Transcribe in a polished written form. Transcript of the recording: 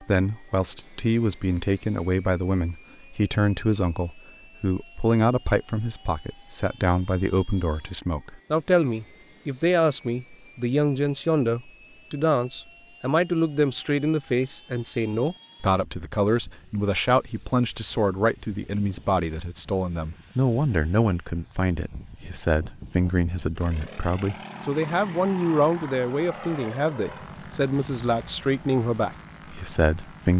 Then, whilst tea was being taken away by the women, he turned to his uncle, who, pulling out a pipe from his pocket, sat down by the open door to smoke. "Now tell me, if they ask me, the young gents yonder, to dance, am I to look them straight in the face and say no?" Caught up to the colors, and with a shout he plunged his sword right through the enemy's body that had stolen them. "No wonder no one couldn't find it," he said, fingering his adornment proudly. "So they have won you round to their way of thinking, have they?" said Mrs. Lack, straightening her back. He said, fingering